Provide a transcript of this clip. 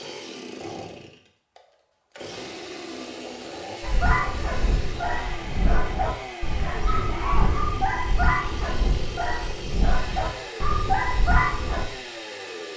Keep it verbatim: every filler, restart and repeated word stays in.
(no speech)